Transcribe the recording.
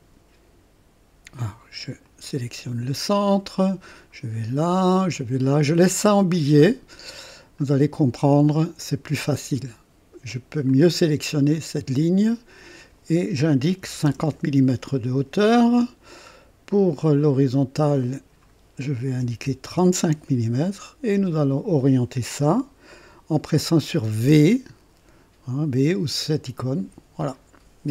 Alors, je sélectionne le centre, je vais là, je laisse ça en billet. Vous allez comprendre, c'est plus facile. Je peux mieux sélectionner cette ligne et j'indique 50 mm de hauteur. Pour l'horizontale, je vais indiquer 35 mm et nous allons orienter ça en pressant sur V, B ou cette icône. Voilà.